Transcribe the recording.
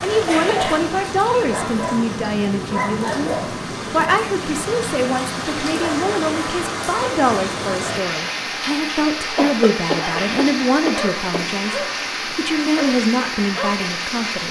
And you've won at $25, continued Diana jubilantly. Why, I heard Priscilla say once that the Canadian woman only pays $5 for a story. I have felt terribly bad about it and have wanted to apologize, but your man has not been inviting with confidence.